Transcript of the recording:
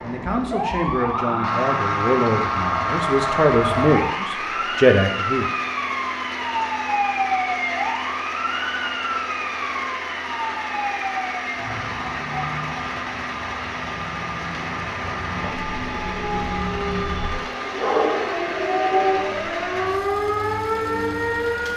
In the council chamber of John Calvin, warlord of Mars, was Tardos Mors, Jeddak Ahura.